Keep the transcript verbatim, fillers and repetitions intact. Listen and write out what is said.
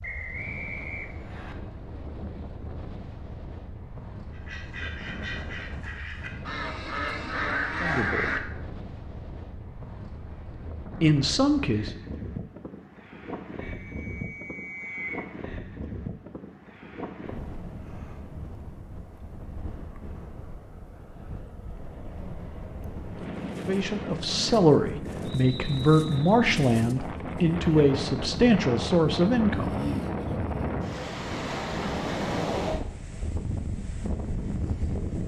In some cases, of celery may convert marshland into a substantial source of income.